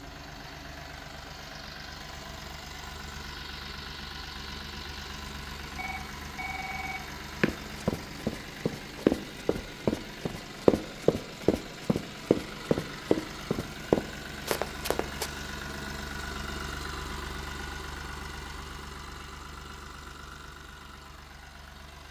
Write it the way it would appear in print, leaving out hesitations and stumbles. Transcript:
(no speech)